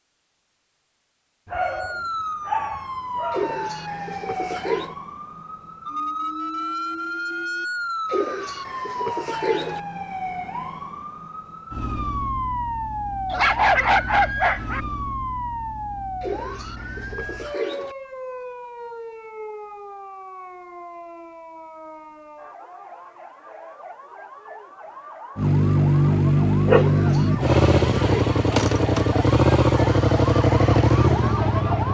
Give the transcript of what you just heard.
(no speech)